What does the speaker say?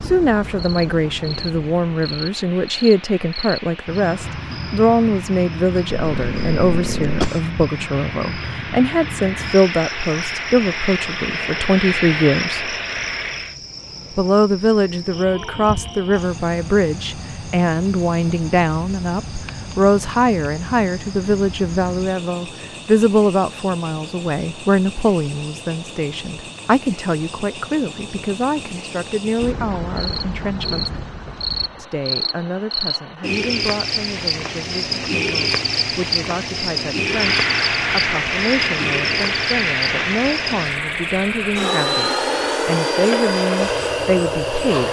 Soon after the migration to the warm rivers, in which he had taken part like the rest, Dron was made village elder and overseer of Bogochorovo, and had since filled that post irreproachably for 23 years. Below the village the road crossed the river by a bridge, and, winding down and up, rose higher and higher to the village of Valuevo, visible about 4 miles away, where Napoleon was then stationed. I can tell you quite clearly, because I constructed nearly all our entrenchments. Day, another peasant had even brought from the village of Lukashenko, which was occupied by the French, a proclamation by the French general that no harm would be done to the inhabitants, and if they remained, they would be paid